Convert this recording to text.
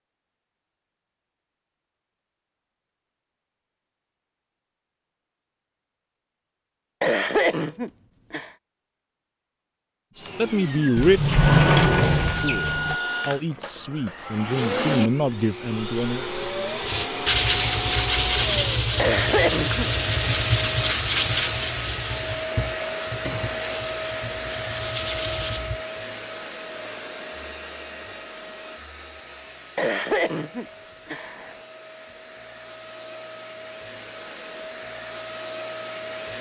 Let me be rich and poor. I'll eat sweets and drink cream and not give any to anyone.